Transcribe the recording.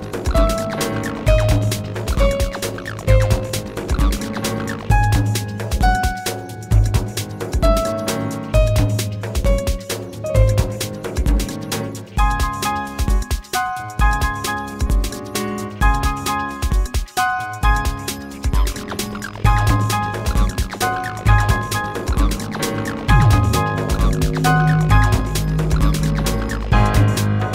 (no speech)